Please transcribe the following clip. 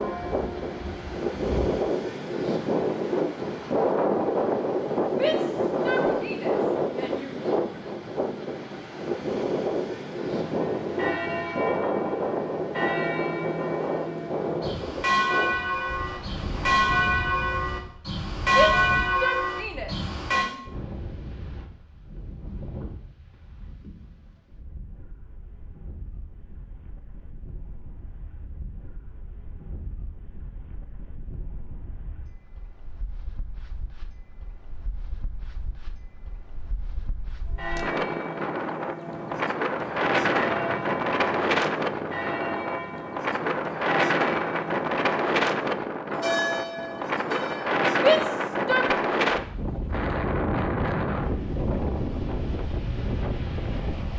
Mr. Penis, can you read? Mr. Penis, can you...